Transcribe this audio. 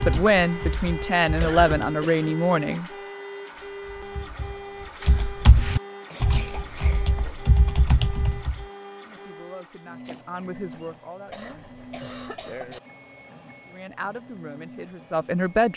but when between 10 and 11 on a rainy morning. Could not get on with his work all that morning. She ran out of the room and hid herself in her bedroom.